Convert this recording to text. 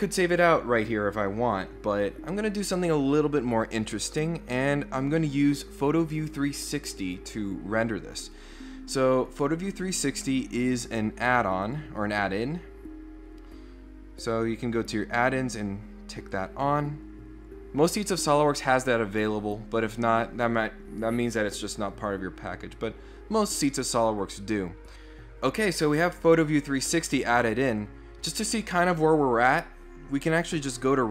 Could save it out right here if I want, but I'm going to do something a little bit more interesting, and I'm going to use PhotoView 360 to render this. So PhotoView 360 is an add-on or an add-in. So you can go to your add-ins and tick that on. Most seats of SOLIDWORKS has that available, but if not, that means that it's just not part of your package, but most seats of SOLIDWORKS do. Okay, so we have PhotoView 360 added in. Just to see kind of where we're at, we can actually just go to